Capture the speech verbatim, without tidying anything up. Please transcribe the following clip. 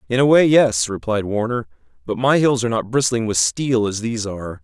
"In a way, yes," replied Warner, "but my hills are not bristling with steel as these are.